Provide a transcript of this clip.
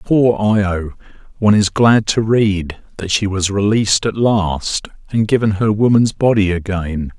Poor Io. One is glad to read that she was released at last and given her woman's body again.